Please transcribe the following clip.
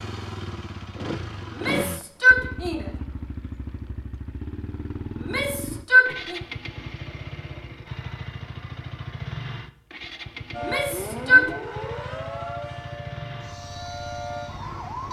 Mr. Peanut. Mr. Peanut. Mr.